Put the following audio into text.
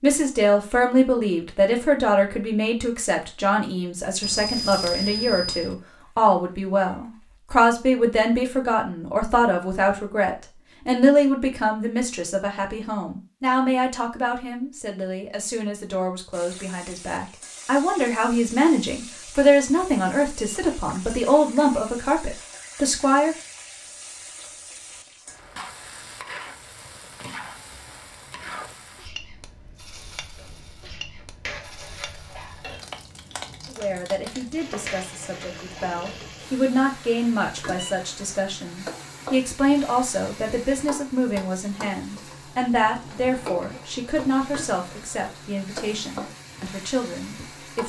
Mrs. Dale firmly believed that if her daughter could be made to accept John Eames as her second lover in a year or two, all would be well. Crosbie would then be forgotten or thought of without regret, and Lily would become the mistress of a happy home. "Now may I talk about him?" said Lily, as soon as the door was closed behind his back. "I wonder how he is managing, for there is nothing on earth to sit upon but the old lump of a carpet. The squire—" aware that if he did discuss the subject with Belle, he would not gain much by such discussion. He explained also that the business of moving was in hand, and that, therefore, she could not herself accept the invitation, and her children, if